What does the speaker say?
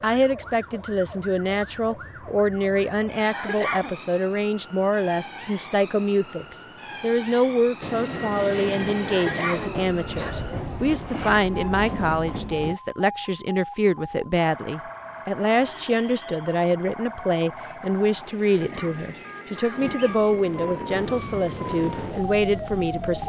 I had expected to listen to a natural, ordinary, unactable episode arranged more or less in steichomuthics. There is no work so scholarly and engaging as The Amateurs. We used to find in my college days that lectures interfered with it badly. At last she understood that I had written a play and wished to read it to her. She took me to the bow window with gentle solicitude and waited for me to proceed.